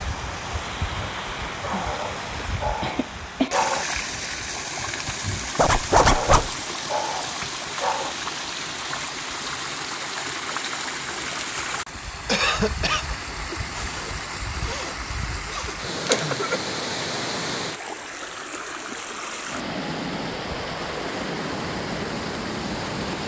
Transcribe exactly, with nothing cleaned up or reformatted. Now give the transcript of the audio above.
(no speech)